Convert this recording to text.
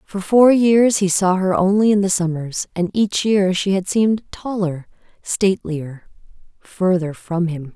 For 4 years he saw her only in the summers, and each year she had seemed taller, statelier, further from him.